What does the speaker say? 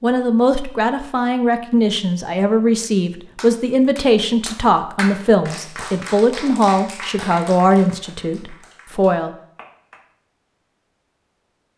One of the most gratifying recognitions I ever received was the invitation to talk on the films at Fullerton Hall, Chicago Art Institute. Foil.